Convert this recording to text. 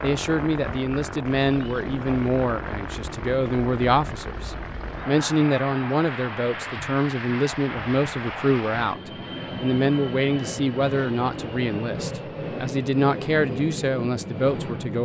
They assured me that the enlisted men were even more anxious to go than were the officers, mentioning that on one of their boats the terms of enlistment of most of the crew were out, and the men were waiting to see whether or not to re-enlist, as they did not care to do so unless the boats were to go